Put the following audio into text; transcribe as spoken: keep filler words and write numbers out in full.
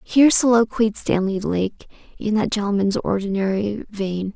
Here soliloquized Stanley Lake in that gentleman's ordinary vein.